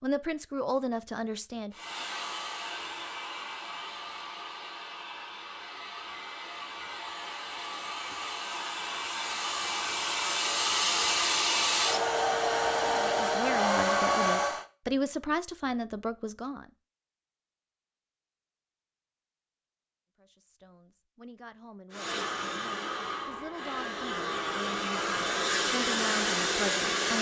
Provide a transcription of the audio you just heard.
When the prince grew old enough to understand, but he was surprised to find that the brook was gone. Precious stones. When he got home and went to his little dog Edie jumping around in the puddle.